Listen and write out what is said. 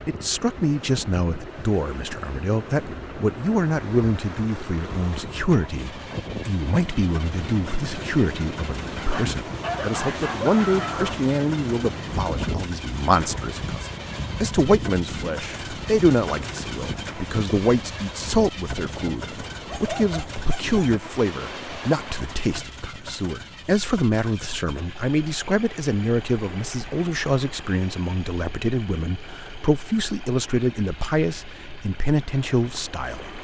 It struck me just now at the door, Mr. Armadale, that what you are not willing to do for your own security, you might be willing to do for the security of another person. Let us hope that one day Christianity will abolish all these monstrous customs. As to white men's flesh, they do not like this will, because the whites eat salt with their food, which gives a peculiar flavor, not to the taste of the connoisseur. As for the matter of the sermon, I may describe it as a narrative of Mrs. Oldershaw's experience among dilapidated women, profusely illustrated in the pious and penitential style.